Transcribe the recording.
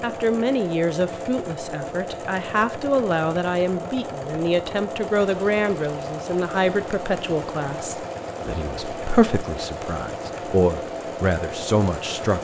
After many years of fruitless effort, I have to allow that I am beaten in the attempt to grow the grand roses in the hybrid perpetual class. That he was perfectly surprised, or rather so much struck